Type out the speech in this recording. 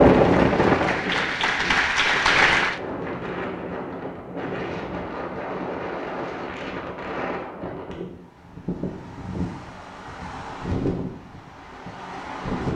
(no speech)